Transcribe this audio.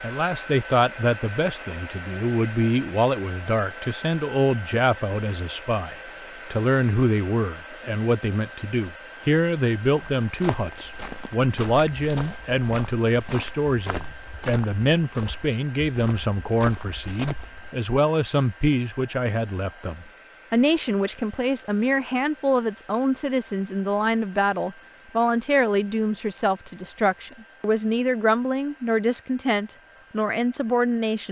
At last they thought that the best thing to do would be, while it was dark, to send old Jaf out as a spy, to learn who they were, and what they meant to do. Here they built them 2 huts, one to lodge in, and one to lay up the stores in. And the men from Spain gave them some corn for seed, as well as some peas which I had left them. A nation which can place a mere handful of its own citizens in the line of battle voluntarily dooms herself to destruction. There was neither grumbling, nor discontent, nor insubordination